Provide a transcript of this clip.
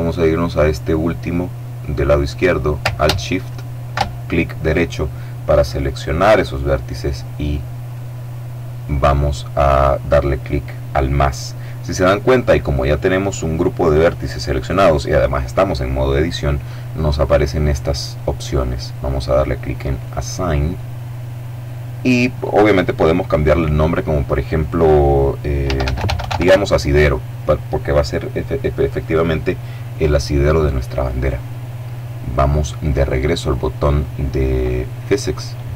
Vamos a irnos a este último del lado izquierdo, Alt Shift, clic derecho para seleccionar esos vértices y vamos a darle clic al más. Si se dan cuenta, y como ya tenemos un grupo de vértices seleccionados y además estamos en modo edición, nos aparecen estas opciones. Vamos a darle clic en Assign y obviamente podemos cambiarle el nombre, como por ejemplo digamos asidero, porque va a ser efectivamente el asidero de nuestra bandera. Vamos de regreso al botón de Physics